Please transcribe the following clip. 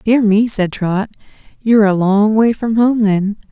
"Dear me," said Trot. "You're a long way from home, then."